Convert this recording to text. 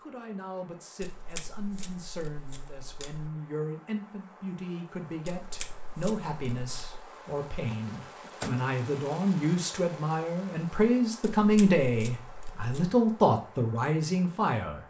could I now but sit as unconcerned as when your infant beauty could beget no happiness or pain? When I the dawn used to admire, and praise the coming day, I little thought the rising fire